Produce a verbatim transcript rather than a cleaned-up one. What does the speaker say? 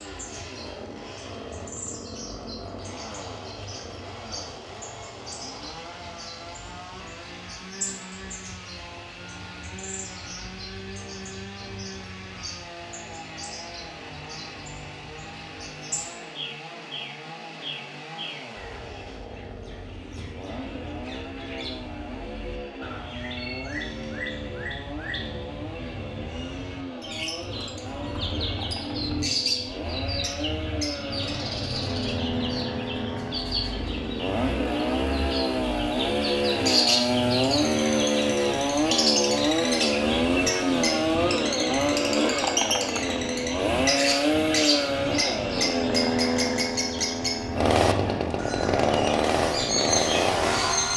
(no speech)